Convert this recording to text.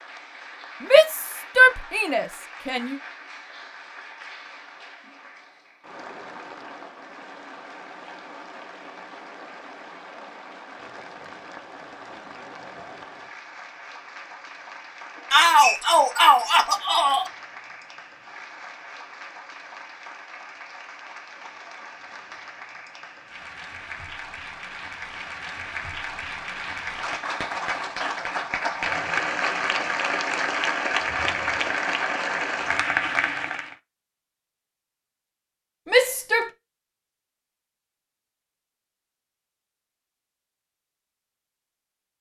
Mr. Penis, can you... Ow! Ow! Ow! Ow! Ow!